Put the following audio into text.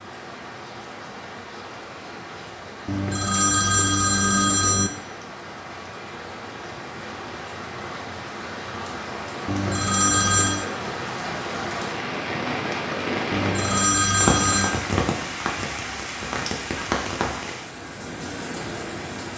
(no speech)